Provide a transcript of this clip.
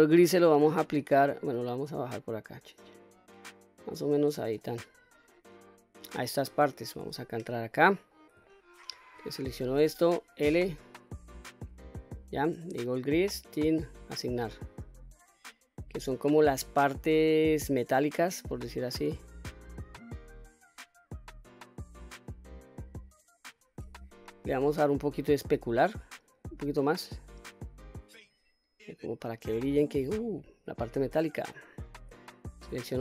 El gris se lo vamos a aplicar, bueno, lo vamos a bajar por acá, más o menos ahí tan, a estas partes. Vamos a entrar acá, yo selecciono esto, L, ya, digo el gris, tin, asignar, que son como las partes metálicas, por decir así. Le vamos a dar un poquito de especular, un poquito más, como para que brillen, que la parte metálica. Selecciono